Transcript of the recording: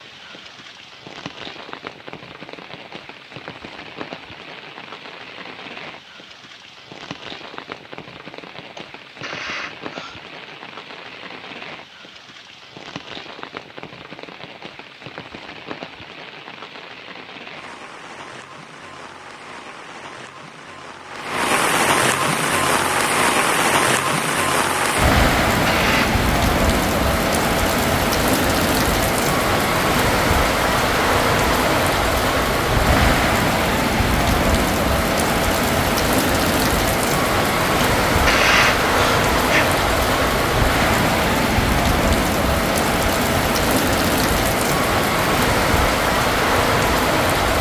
(no speech)